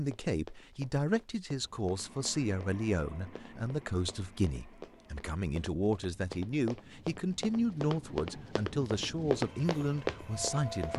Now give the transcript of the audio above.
the Cape, he directed his course for Sierra Leone and the coast of Guinea, and coming into waters that he knew, he continued northwards until the shores of England were sighted